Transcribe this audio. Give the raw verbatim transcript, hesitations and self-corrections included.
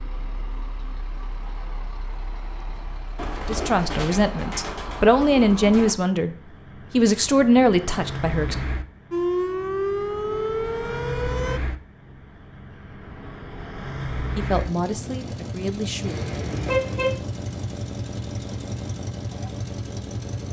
Distrust or resentment, but only an ingenuous wonder. He was extraordinarily touched by her. He felt modestly, agreeably sure.